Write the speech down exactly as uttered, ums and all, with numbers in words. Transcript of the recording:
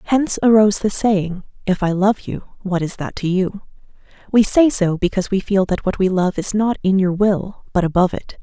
Hence arose the saying, "If I love you, what is that to you?" We say so because we feel that what we love is not in your will, but above it.